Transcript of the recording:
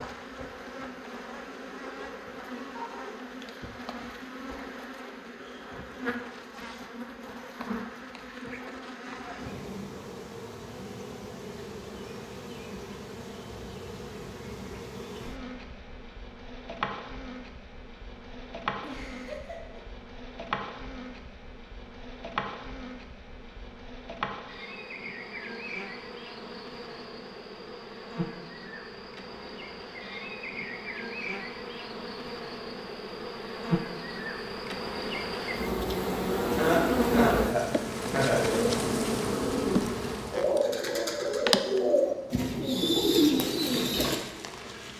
(no speech)